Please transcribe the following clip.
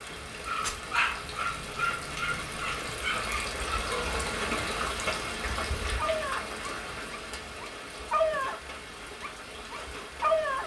(no speech)